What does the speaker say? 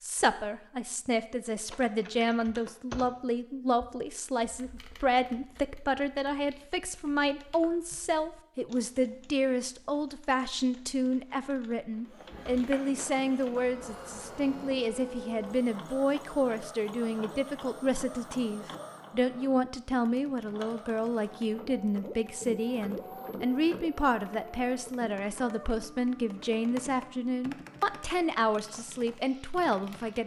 Supper, I sniffed as I spread the jam on those lovely, lovely slices of bread and thick butter that I had fixed for my own self. It was the dearest old-fashioned tune ever written, and Billy sang the words as distinctly as if he had been a boy chorister doing a difficult recitative. Don't you want to tell me what a little girl like you did in a big city, and read me part of that Paris letter I saw the postman give Jane this afternoon? I want 10 hours to sleep and 12 if I get